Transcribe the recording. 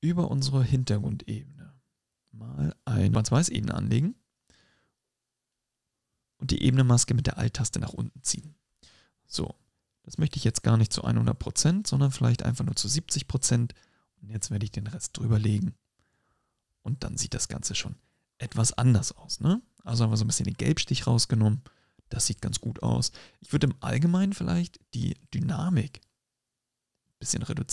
über unsere Hintergrundebene mal eine Schwarz-Weiß-Ebene anlegen und die Ebenenmaske mit der Alt-Taste nach unten ziehen. So, das möchte ich jetzt gar nicht zu 100%, sondern vielleicht einfach nur zu 70%. Und jetzt werde ich den Rest drüber legen und dann sieht das Ganze schon etwas anders aus, ne? Also haben wir so ein bisschen den Gelbstich rausgenommen. Das sieht ganz gut aus. Ich würde im Allgemeinen vielleicht die Dynamik ein bisschen reduzieren.